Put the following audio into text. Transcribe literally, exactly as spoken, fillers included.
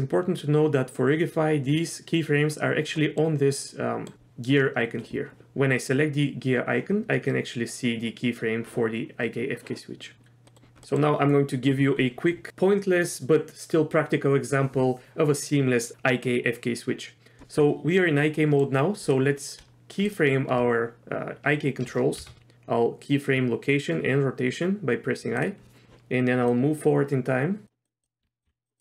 Important to know that for Rigify, these keyframes are actually on this um, gear icon here. When I select the gear icon, I can actually see the keyframe for the I K F K switch. So now I'm going to give you a quick, pointless, but still practical example of a seamless I K F K switch. So we are in I K mode now, so let's keyframe our uh, I K controls. I'll keyframe location and rotation by pressing I, and then I'll move forward in time.